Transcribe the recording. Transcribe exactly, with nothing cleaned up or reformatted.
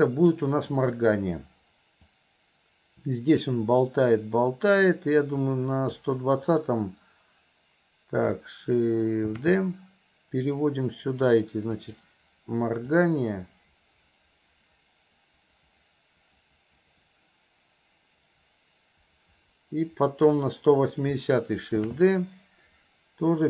будет у нас моргание. Здесь он болтает, болтает. Я думаю, на сто двадцатом. Так, Shift-D. Переводим сюда эти, значит, моргания. И потом на сто восьмидесятый Shift-D тоже